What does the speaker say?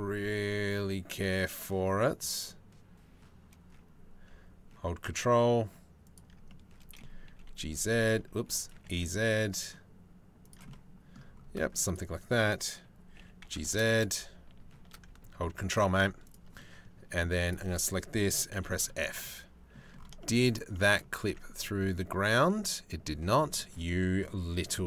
really care for it. Hold control. GZ. Oops. EZ. Yep, something like that. GZ. Hold control, mate. And then I'm going to select this and press F. Did that clip through the ground? It did not. You little